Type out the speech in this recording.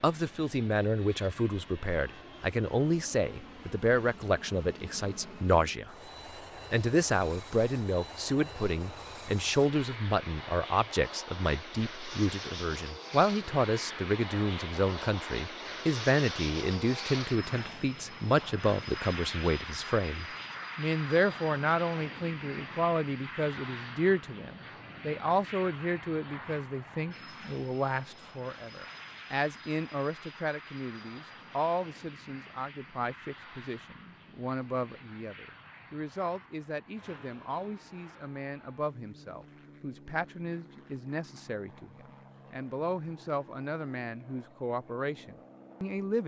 Of the filthy manner in which our food was prepared, I can only say that the bare recollection of it excites nausea. And to this hour, bread and milk, suet pudding, and shoulders of mutton are objects of my deep-rooted aversion. While he taught us the rigadoons of his own country, his vanity induced him to attempt feats much above the cumbersome weight of his frame. Men therefore not only cling to equality because it is dear to them, they also adhere to it because they think it will last forever. As in aristocratic communities, all the citizens occupy fixed positions, one above the other. The result is that each of them always sees a man above himself, whose patronage is necessary to him, and below himself another man whose cooperation. A living